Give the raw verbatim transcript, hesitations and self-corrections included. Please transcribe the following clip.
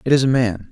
It is a man.